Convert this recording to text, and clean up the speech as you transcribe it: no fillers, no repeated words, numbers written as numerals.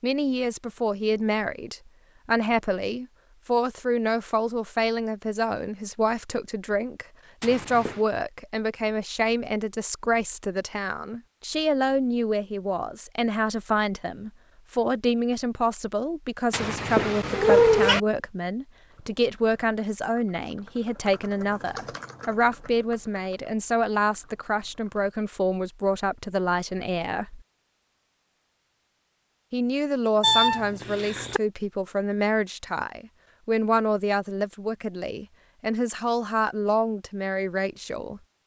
Many years before he had married. Unhappily, for through no fault or failing of his own, his wife took to drink, left off work, and became a shame and a disgrace to the town. She alone knew where he was, and how to find him, for, deeming it impossible, because of his trouble with the Coketown workmen, to get work under his own name, he had taken another. A rough bed was made, and so at last the crushed and broken form was brought up to the light and air. He knew the law sometimes released two people from the marriage tie, when one or the other lived wickedly, and his whole heart longed to marry Rachel.